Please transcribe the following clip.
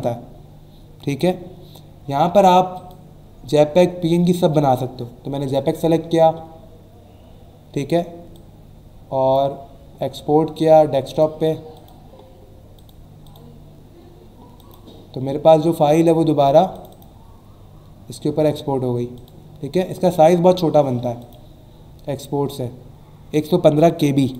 है, ठीक है। यहाँ पर आप JPEG PNG सब बना सकते हो, तो मैंने JPEG सेलेक्ट किया, ठीक है, और एक्सपोर्ट किया डेस्कटॉप पे, तो मेरे पास जो फाइल है वो दोबारा इसके ऊपर एक्सपोर्ट हो गई, ठीक है। इसका साइज़ बहुत छोटा बनता है एक्सपोर्ट से, 115 KB,